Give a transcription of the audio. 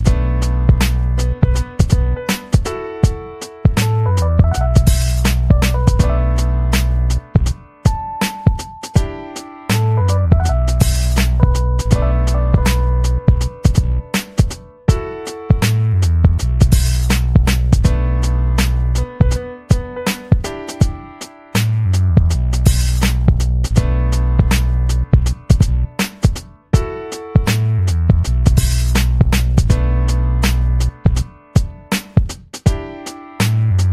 (no speech)